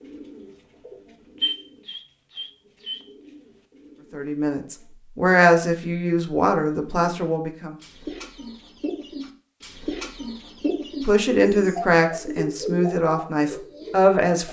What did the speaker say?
for 30 minutes. Whereas if you use water, the plaster will become... Push it into the cracks and smooth it off nicely. As